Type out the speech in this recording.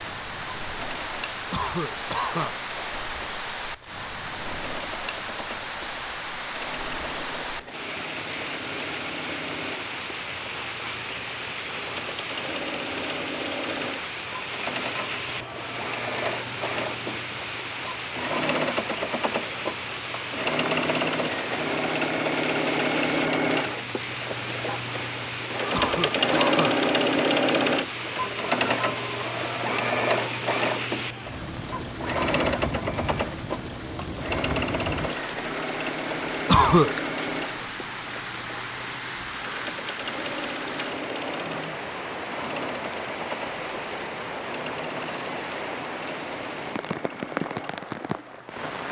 (no speech)